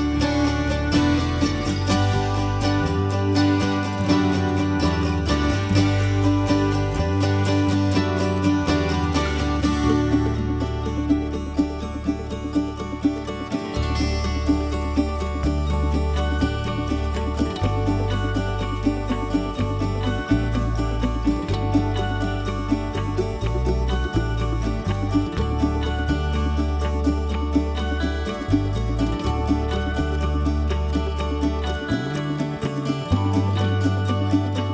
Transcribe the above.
(no speech)